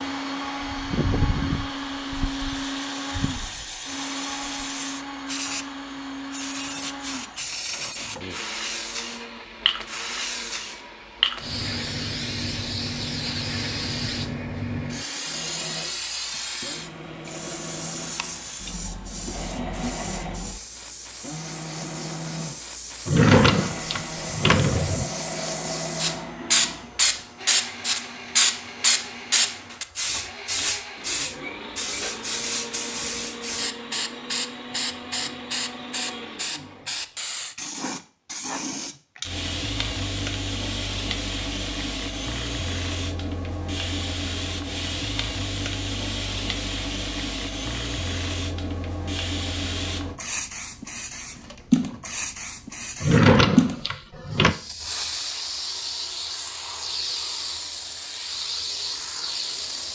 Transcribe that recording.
(no speech)